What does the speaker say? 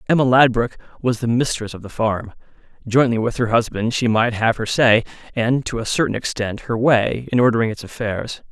Emma Ladbruk was the mistress of the farm. Jointly with her husband, she might have her say, and to a certain extent her way, in ordering its affairs.